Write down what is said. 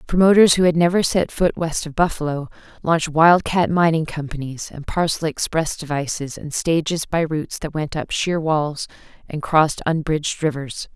Promoters who had never set foot west of Buffalo launched wildcat mining companies and parcel express devices and stages by routes that went up sheer walls and crossed unbridged rivers.